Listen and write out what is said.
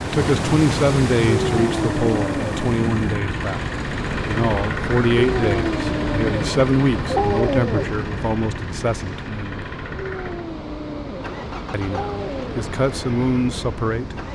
It took us 27 days to reach the pole and 21 days back. In all, 48 days, nearly 7 weeks in low temperature with almost incessant wind. His cuts and wounds suppurate.